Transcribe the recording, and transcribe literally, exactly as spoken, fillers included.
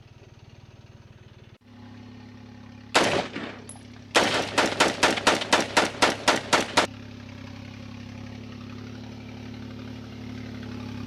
(no speech)